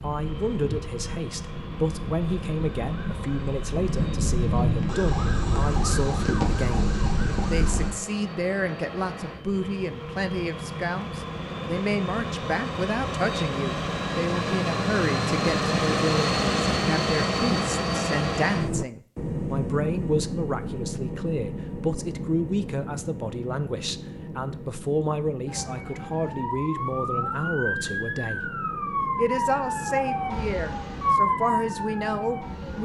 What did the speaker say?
I wondered at his haste, but when he came again a few minutes later to see if I had done, I saw through again. If they succeed there and get lots of booty and plenty of scalps, they may march back without touching you. They will be in a hurry to get to their villages and have their feasts and dancing. My brain was miraculously clear, but it grew weaker as the body languished, and before my release I could hardly read more than an hour or two a day. It is all safe here, so far as we know.